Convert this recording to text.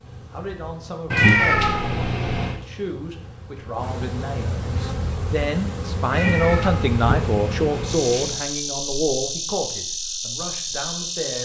I read on some of the shoes which rhymed with nails. Then, spying an old hunting knife or short sword hanging on the wall, he caught it and rushed down the stairs